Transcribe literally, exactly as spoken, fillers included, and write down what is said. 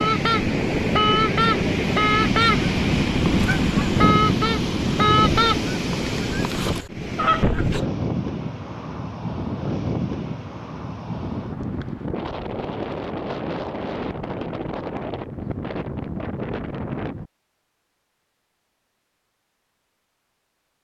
(no speech)